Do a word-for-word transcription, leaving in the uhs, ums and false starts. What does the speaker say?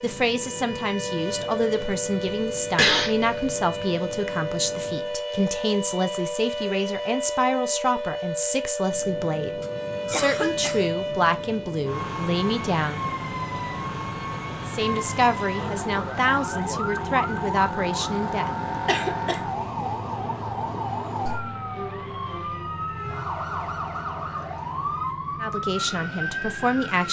The phrase is sometimes used, although the person giving the stunt may not himself be able to accomplish the feat. Contains Leslie safety razor and spiral stropper and six Leslie blades. Certain true, black and blue, lay me down. Same discovery has now thousands who were threatened with operation and death. Obligation on him to perform the action